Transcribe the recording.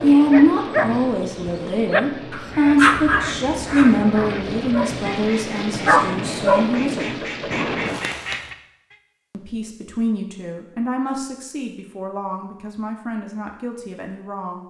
He had not always lived there, and could just remember leaving his brothers and sisters when he was young. Peace between you two, and I must succeed before long because my friend is not guilty of any wrong.